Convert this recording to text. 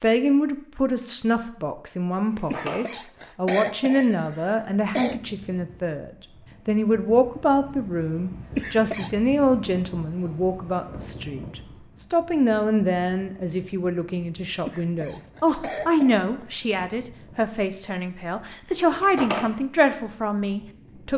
Fagin would have put a snuff-box in one pocket, a watch in another, and a handkerchief in a third. Then he would walk about the room just as any old gentleman would walk about the street, stopping now and then as if he were looking into shop windows. "Oh, I know," she added, her face turning pale, "that you're hiding something dreadful from me."